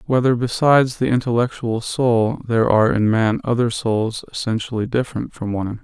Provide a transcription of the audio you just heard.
Whether besides the intellectual soul there are in man other souls essentially different from one.